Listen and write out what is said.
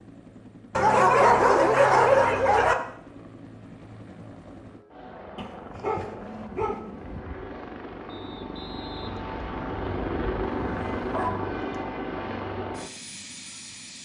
(no speech)